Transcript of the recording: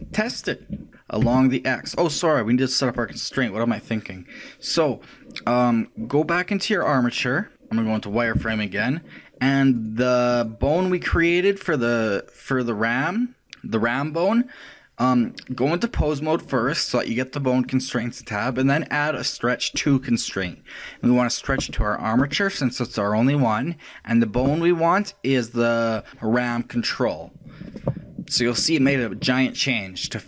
test it along the X. Oh, sorry, we need to set up our constraint. What am I thinking? So, go back into your armature. I'm gonna go into wireframe again, and the bone we created for the ram bone, go into pose mode first so that you get the bone constraints tab, and then add a stretch to constraint. And we want to stretch to our armature since it's our only one, and the bone we want is the ram control. So you'll see it made a giant change to